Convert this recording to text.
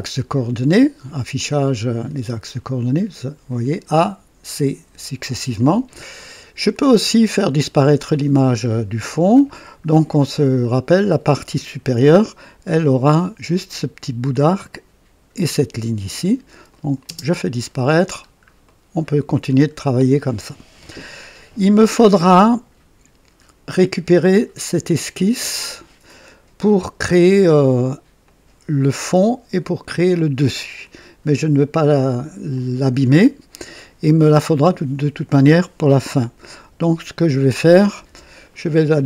Axe coordonnées, affichage des axes coordonnées, vous voyez A, C successivement. Je peux aussi faire disparaître l'image du fond, donc on se rappelle, la partie supérieure, elle aura juste ce petit bout d'arc et cette ligne ici. Donc je fais disparaître, on peut continuer de travailler comme ça. Il me faudra récupérer cette esquisse pour créer le fond et pour créer le dessus. Mais je ne veux pas l'abîmer et il me la faudra de toute manière pour la fin. Donc ce que je vais faire, je vais la